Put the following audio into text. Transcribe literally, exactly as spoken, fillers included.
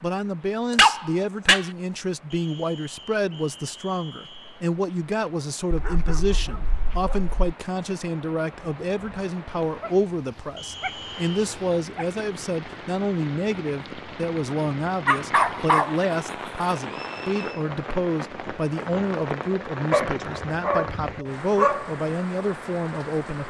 But on the balance, the advertising interest being wider spread was the stronger, and what you got was a sort of imposition, often quite conscious and direct, of advertising power over the press. And this was, as I have said, not only negative, that was long obvious, but at last positive, paid or deposed by the owner of a group of newspapers, not by popular vote or by any other form of open